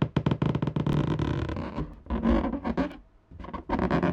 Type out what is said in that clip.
(no speech)